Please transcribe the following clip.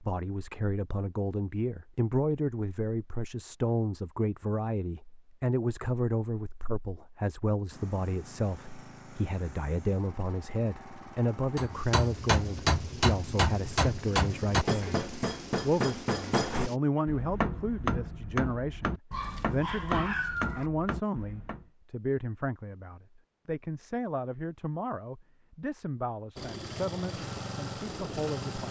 body was carried upon a golden bier, embroidered with very precious stones of great variety, and it was covered over with purple, as well as the body itself. He had a diadem upon his head, and above it a crown of gold. He also had a scepter in his right hand. Wolverstone, the only one who held the clue to this degeneration, ventured once, and once only, to beard him frankly about it. They can sail out of here tomorrow, disembowel us back to settlement, and keep the whole of the plan.